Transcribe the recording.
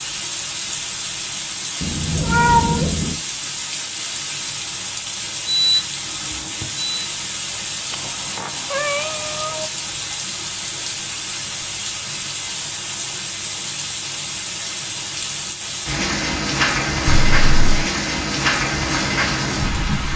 (no speech)